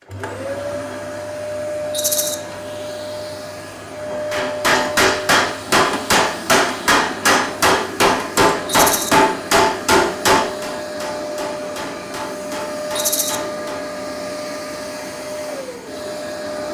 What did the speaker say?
(no speech)